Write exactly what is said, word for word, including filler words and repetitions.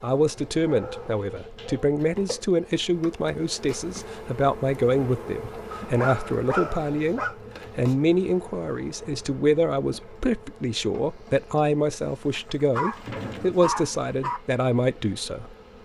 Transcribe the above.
I was determined, however, to bring matters to an issue with my hostesses about my going with them, and after a little parleying, and many inquiries as to whether I was perfectly sure that I myself wished to go, it was decided that I might do so.